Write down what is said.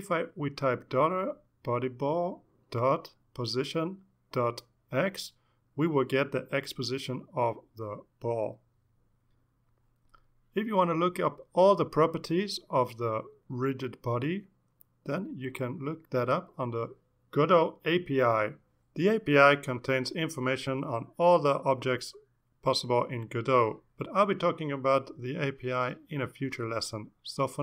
we type $bodyball.position.x, we will get the x position of the ball. If you want to look up all the properties of the rigid body, then you can look that up on the Godot API. The API contains information on all the objects possible in Godot, but I'll be talking about the API in a future lesson. So for